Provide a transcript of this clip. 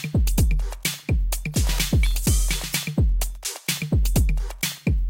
(no speech)